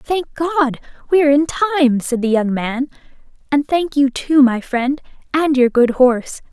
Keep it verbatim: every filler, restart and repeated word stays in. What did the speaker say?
"Thank God! We are in time," said the young man. "And thank you too, my friend, and your good horse,"